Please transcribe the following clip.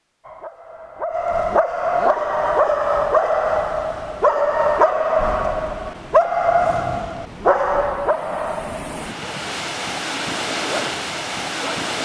(no speech)